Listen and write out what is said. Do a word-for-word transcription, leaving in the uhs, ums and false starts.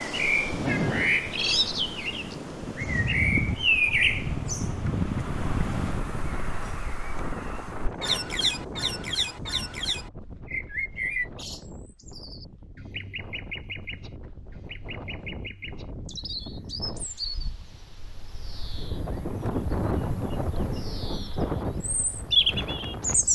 (no speech)